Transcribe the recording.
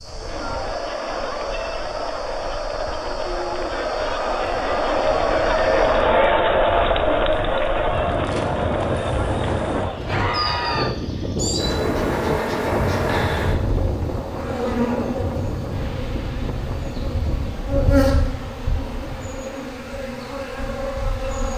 (no speech)